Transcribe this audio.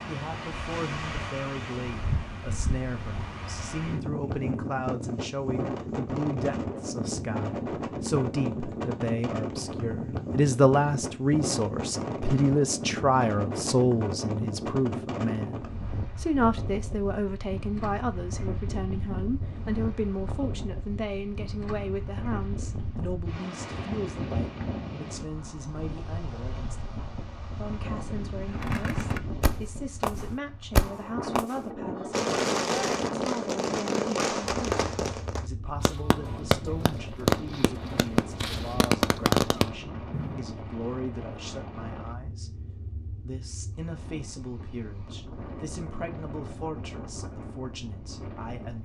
He had before him the fairy glade, a snare perhaps, seen through opening clouds and showing the blue depths of sky, so deep that they are obscure. It is the last resource, a pitiless trier of souls and his proof of man. Soon after this they were overtaken by others who were returning home, and who had been more fortunate than they in getting away with their hounds. The noble beast feels the bite, and extends his mighty anger against them. Von Cassens were in Paris. His sister was at Matching, with a house full of other palaces. Is it possible that the stone should refuse obedience to the laws of gravitation? Is it glory that I shut my eyes? This ineffaceable peerage, this impregnable fortress of the fortunate, I enter.